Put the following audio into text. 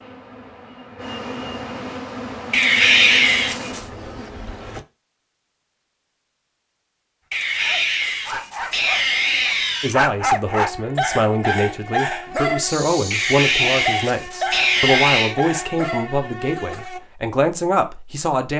His eye, said the horseman, smiling good-naturedly, for it was Sir Owen, one of King Arthur's knights. For a while a voice came from above the gateway, and glancing up, he saw a